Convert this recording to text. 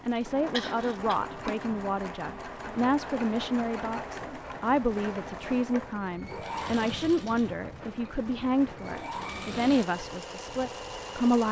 and I say it was utter rot breaking the water jug. And as for the missionary box, I believe it's a treason crime, and I shouldn't wonder if you could be hanged for it. If any of us was to split, come alive.